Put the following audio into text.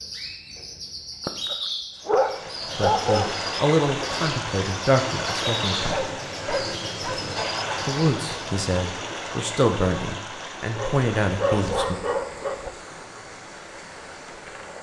But a little contemplative darkness spoke in him. The woods, he said, were still burning, and pointed out a haze of smoke.